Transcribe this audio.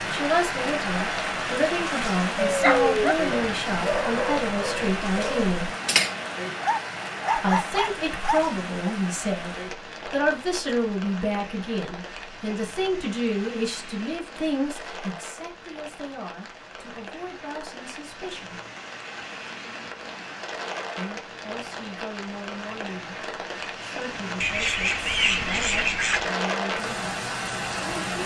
She lost Middleton, living above a small millinery shop on Federal Street down here. I think it probable, he said, that our visitor will be back again, and the thing to do is to leave things exactly as they are to avoid rousing suspicion. As he got more morning, certainly